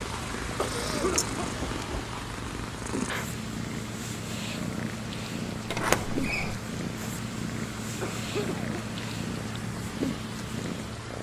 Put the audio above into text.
(no speech)